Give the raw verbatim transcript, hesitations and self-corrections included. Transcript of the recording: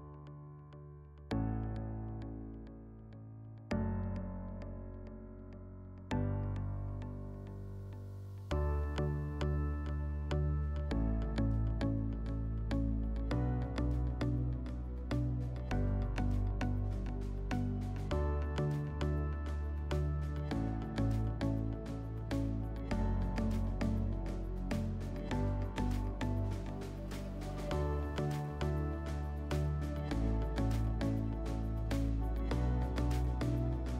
(no speech)